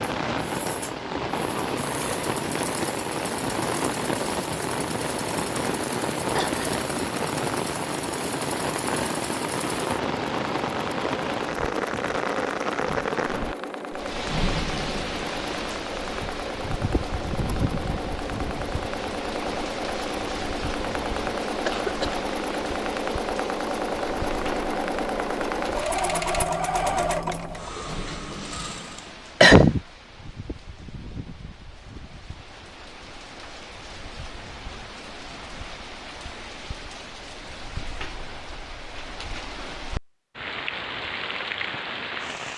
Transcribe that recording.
(no speech)